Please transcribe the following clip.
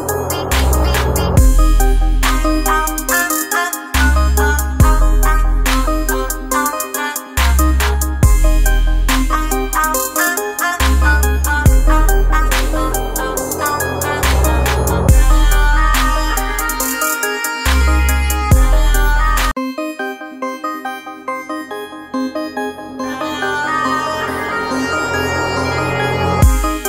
(no speech)